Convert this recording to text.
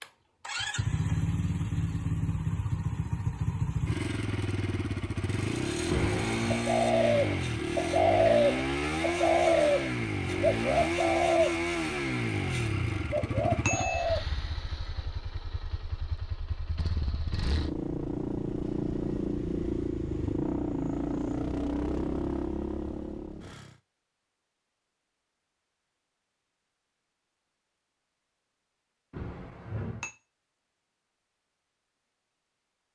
(no speech)